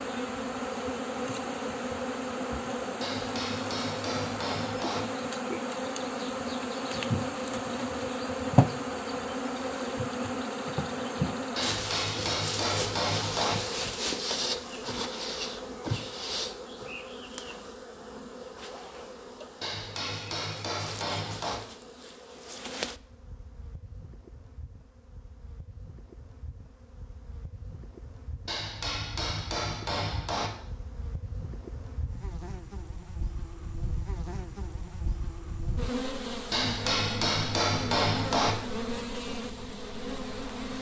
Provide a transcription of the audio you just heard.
(no speech)